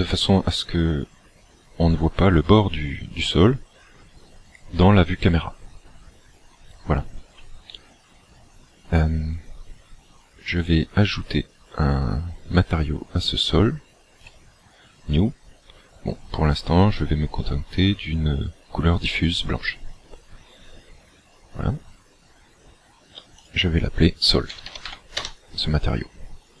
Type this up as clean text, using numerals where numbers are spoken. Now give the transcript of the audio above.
de façon à ce que on ne voit pas le bord du sol dans la vue caméra. Voilà. Je vais ajouter un matériau à ce sol. New. Bon, pour l'instant, je vais me contenter d'une couleur diffuse blanche. Voilà. Je vais l'appeler sol, ce matériau.